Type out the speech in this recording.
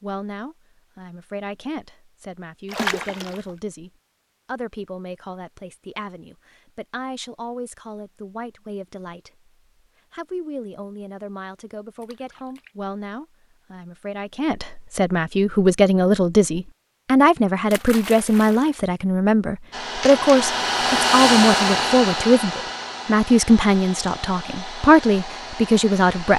"Well now, I'm afraid I can't," said Matthew, who was getting a little dizzy. "Other people may call that place the Avenue, but I shall always call it the White Way of Delight. Have we really only another mile to go before we get home?" "Well now, I'm afraid I can't," said Matthew, who was getting a little dizzy. "And I've never had a pretty dress in my life that I can remember. But of course, it's all the more to look forward to, isn't it?" Matthew's companion stopped talking, partly because she was out of breath,